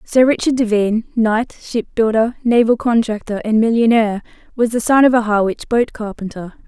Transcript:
Sir Richard Devine, knight, shipbuilder, naval contractor and millionaire, was the son of a Harwich boat carpenter.